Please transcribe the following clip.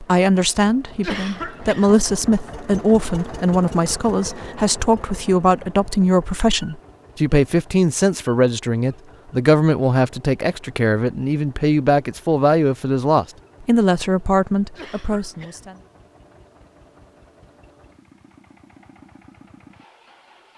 I understand, he began, that Melissa Smith, an orphan and one of my scholars, has talked with you about adopting your profession. You pay 15 cents for registering it. The government will have to take extra care of it and even pay you back its full value if it is lost. In the latter apartment, a person was standing.